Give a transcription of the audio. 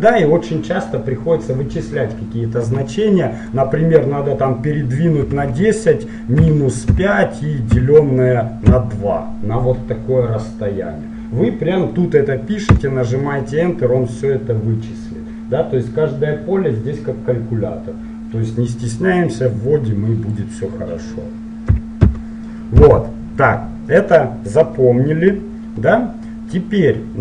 Да, и очень часто приходится вычислять какие-то значения. Например, надо там передвинуть на 10 минус 5 и деленное на 2. На вот такое расстояние. Вы прям тут это пишете, нажимаете Enter, он все это вычислит. Да, то есть каждое поле здесь как калькулятор. То есть не стесняемся, вводим и будет все хорошо. Вот, так, это запомнили, да? Теперь